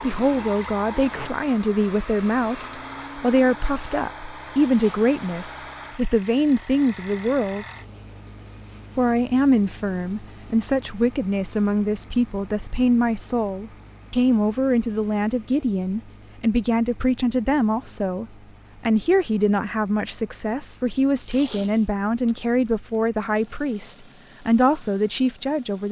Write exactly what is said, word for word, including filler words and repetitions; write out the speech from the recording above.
Behold, O God, they cry unto thee with their mouths, while they are puffed up, even to greatness, with the vain things of the world. For I am infirm, and such wickedness among this people doth pain my soul. I came over into the land of Gideon, and began to preach unto them also. And here he did not have much success, for he was taken and bound and carried before the high priest, and also the chief judge over